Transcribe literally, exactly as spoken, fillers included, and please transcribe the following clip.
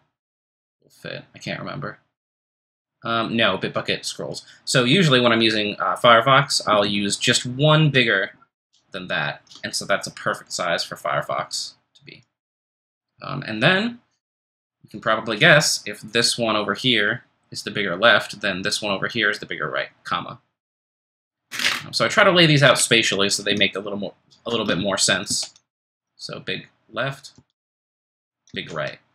will fit. I can't remember. Um, no, Bitbucket scrolls. So usually when I'm using uh, Firefox, I'll use just one bigger than that, and so that's a perfect size for Firefox to be. Um, and then you can probably guess if this one over here is the bigger left, then this one over here is the bigger right, comma. Um, so I try to lay these out spatially so they make a little more, a little bit more sense. So big left, big right.